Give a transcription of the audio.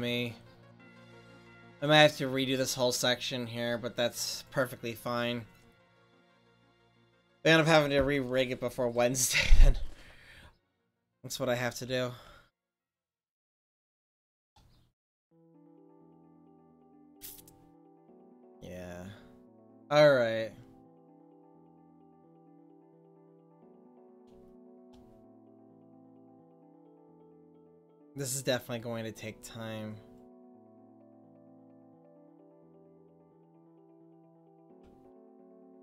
me. I might have to redo this whole section here, but that's perfectly fine. I end up having to re-rig it before Wednesday, then. That's what I have to do. Yeah. Alright. This is definitely going to take time.